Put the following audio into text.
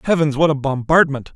Heavens, what a bombardment!